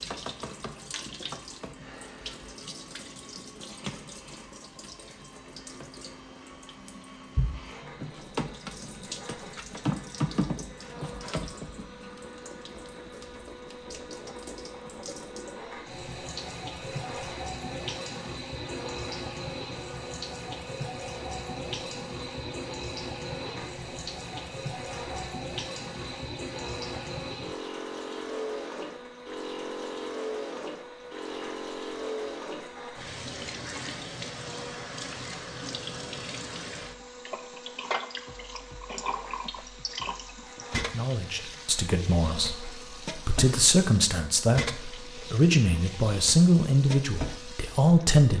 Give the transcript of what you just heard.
Knowledge is to good morals, but to the circumstance that, originated by a single individual, they all tended